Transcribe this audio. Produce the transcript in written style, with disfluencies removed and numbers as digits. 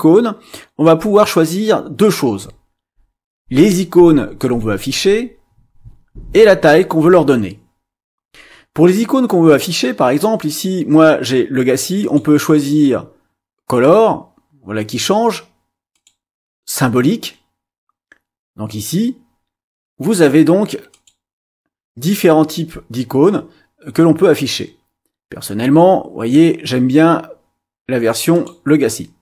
icônes, on va pouvoir choisir deux choses. Les icônes que l'on veut afficher et la taille qu'on veut leur donner. Pour les icônes qu'on veut afficher, par exemple, ici, moi j'ai Legacy, on peut choisir Color, voilà qui change, symbolique. Donc ici, vous avez donc différents types d'icônes que l'on peut afficher. Personnellement, vous voyez, j'aime bien la version Legacy.